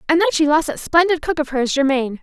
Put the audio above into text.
And then she lost that splendid cook of hers, Germaine.